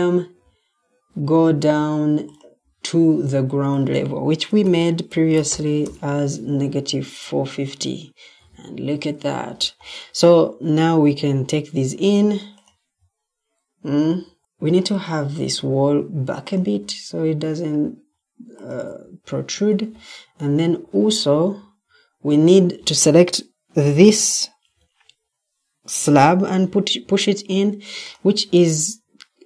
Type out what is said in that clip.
go down to the ground level, which we made previously as negative 450. And look at that. So now we can take these in. We need to have this wall back a bit so it doesn't protrude. And then also we need to select this slab and push it in, which is